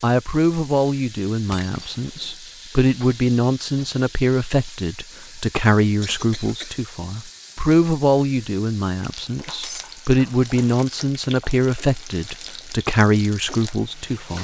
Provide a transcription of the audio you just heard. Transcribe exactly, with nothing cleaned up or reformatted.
I approve of all you do in my absence, but it would be nonsense and appear affected to carry your scruples too far. Approve of all you do in my absence, but it would be nonsense and appear affected to carry your scruples too far.